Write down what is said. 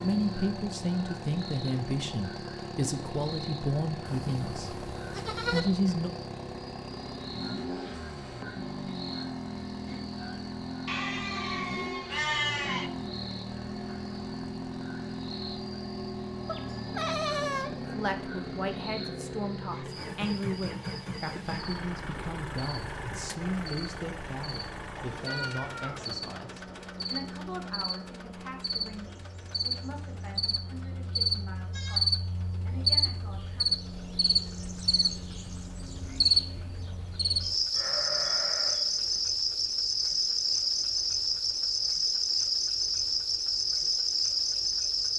Many people seem to think that ambition is a quality born within us, but it is not. Flecked with white heads of storm-tossed, angry wind. Our faculties become dull and soon lose their power if they are not exercised. In a couple of hours, we had passed the ring gate, which must have been 150 miles apart, and again I saw a traffic.